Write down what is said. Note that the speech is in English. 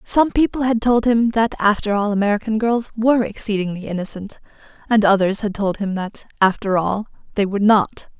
Some people had told him that, after all, American girls were exceedingly innocent, and others had told him that, after all, they were not.